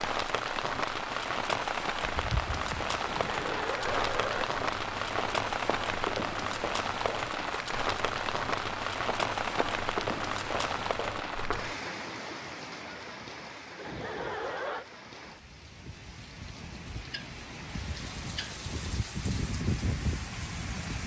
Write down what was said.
(no speech)